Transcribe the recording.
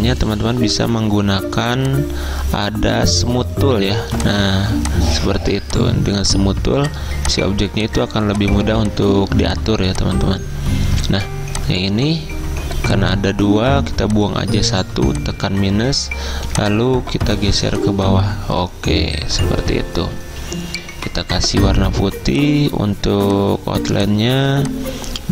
teman-teman bisa menggunakan ada smooth tool ya. Nah, seperti itu. Dengan smooth tool si objeknya itu akan lebih mudah untuk diatur ya teman-teman. Nah, yang ini karena ada dua, kita buang aja satu, tekan minus, lalu kita geser ke bawah. Oke, seperti itu. Kita kasih warna putih untuk outline-nya.